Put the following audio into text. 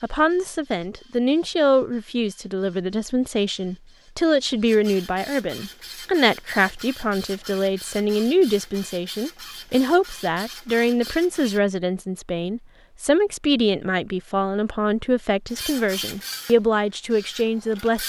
Upon this event, the nuncio refused to deliver the dispensation, till it should be renewed by Urban, and that crafty pontiff delayed sending a new dispensation, in hopes that, during the prince's residence in Spain, some expedient might be fallen upon to effect his conversion, be obliged to exchange the blessed